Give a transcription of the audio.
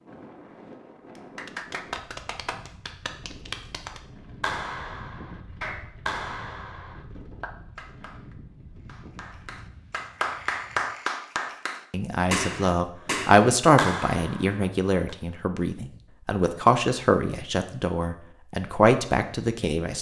Eyes aglow, I was startled by an irregularity in her breathing, and with cautious hurry I shut the door, and quite back to the cave I